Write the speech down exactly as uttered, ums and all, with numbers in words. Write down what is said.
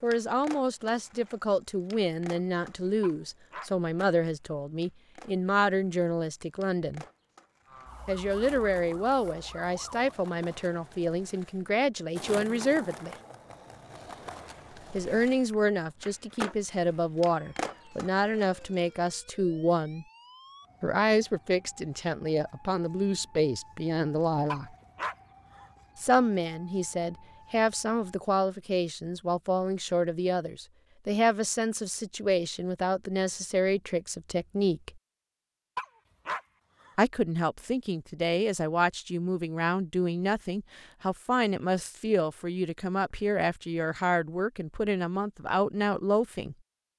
for it is almost less difficult to win than not to lose, so my mother has told me, in modern journalistic London. As your literary well-wisher, I stifle my maternal feelings and congratulate you unreservedly. His earnings were enough just to keep his head above water, but not enough to make us two one. Her eyes were fixed intently upon the blue space beyond the lilac. Some men, he said, have some of the qualifications while falling short of the others. They have a sense of situation without the necessary tricks of technique. I couldn't help thinking today, as I watched you moving round doing nothing, how fine it must feel for you to come up here after your hard work and put in a month of out-and-out loafing.